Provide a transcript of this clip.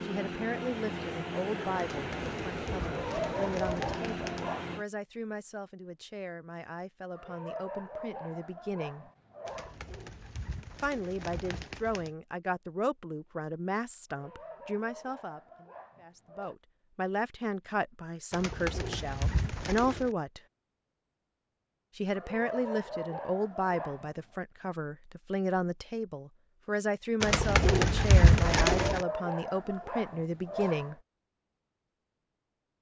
She had apparently lifted an old Bible from the front cover to lay it on the table, for as I threw myself into a chair my eye fell upon the open print near the beginning. Finally, by dint of throwing, I got the rope loop round a mast stump, drew myself up, and made fast the boat, my left hand cut by some cursed shell, and all for what? She had apparently lifted an old Bible by the front cover to fling it on the table, for as I threw myself into the chair my eye fell upon the open print near the beginning.